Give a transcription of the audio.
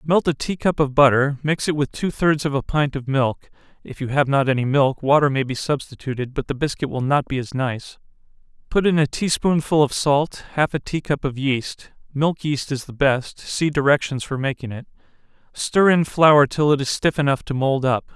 Melt a teacup of butter, mix it with 2/3 of a pint of milk. If you have not any milk, water may be substituted, but the biscuit will not be as nice. Put in a teaspoonful of salt, half a teacup of yeast. Milk yeast is the best. See directions for making it. Stir in flour till it is stiff enough to mold up.